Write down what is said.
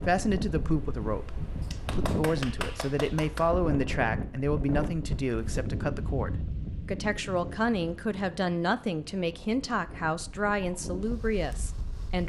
Fasten it to the poop with a rope. Put the oars into it so that it may follow in the track, and there will be nothing to do except to cut the cord. Architectural cunning could have done nothing to make Hintock House dry and salubrious, and